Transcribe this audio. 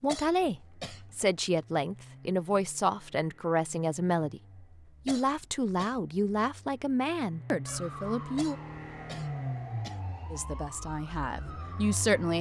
"Montalais," said she at length, in a voice soft and caressing as a melody. "You laugh too loud. You laugh like a man." "Sir Philip, you is the best I have. You certainly